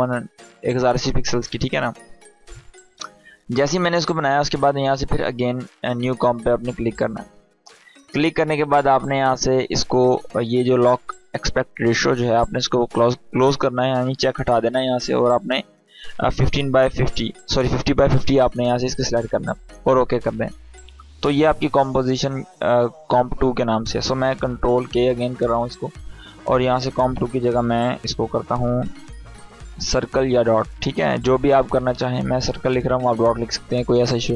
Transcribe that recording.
1080 pixels की, ठीक है ना। जैसे ही मैंने इसको बनाया उसके बाद यहाँ से फिर अगेन न्यू कॉम्प पे आपने क्लिक करना है। क्लिक करने के बाद आपने यहाँ से इसको ये जो लॉक एक्सपेक्ट रेशो जो है आपने इसको क्लोज करना है, यानी चेक हटा देना है यहाँ से, और आपने 50/50 आपने यहाँ से इसको सिलेक्ट करना और ओके कर दें। तो ये आपकी कॉम्पोजिशन कॉम्प 2 के नाम से। सो मैं कंट्रोल के अगेन कर रहा हूँ इसको, और यहाँ से कॉम्प 2 की जगह मैं इसको करता हूँ सर्कल या डॉट, ठीक है, जो भी आप करना चाहें। मैं सर्कल लिख रहा हूँ, आप डॉट लिख सकते हैं, कोई ऐसा इशू